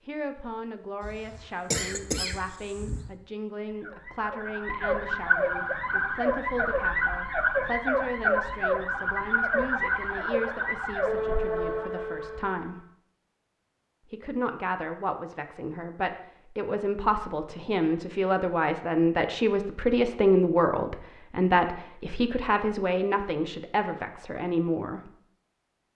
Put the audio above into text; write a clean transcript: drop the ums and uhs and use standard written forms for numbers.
Hereupon a glorious shouting, a rapping, a jingling, a clattering, and a shouting, with plentiful da capo, pleasanter than a strain of sublimest music in the ears that receive such a tribute for the first time. He could not gather what was vexing her, but it was impossible to him to feel otherwise than that she was the prettiest thing in the world, and that if he could have his way, nothing should ever vex her any more.